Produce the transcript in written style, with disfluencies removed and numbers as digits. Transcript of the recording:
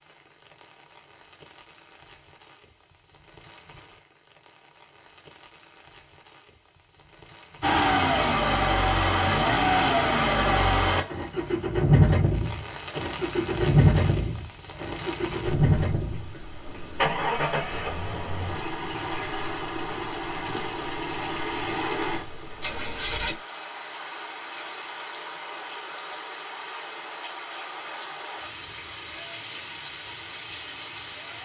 (no speech)